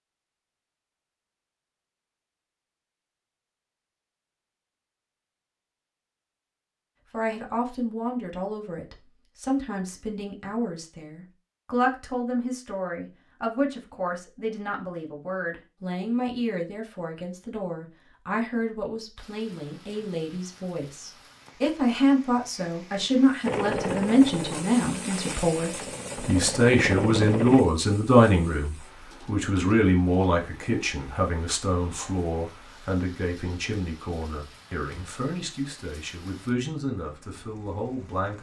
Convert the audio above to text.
for I had often wandered all over it, sometimes spending hours there. Gluck told them his story, of which, of course, they did not believe a word. Laying my ear, therefore, against the door, I heard what was plainly a lady's voice. If I had thought so, I should not have left it unmentioned till now, answered Polwarth. Eustacia was indoors in the dining room, which was really more like a kitchen, having a stone floor and a gaping chimney corner. Hearing furnished Eustacia with visions enough to fill the whole blank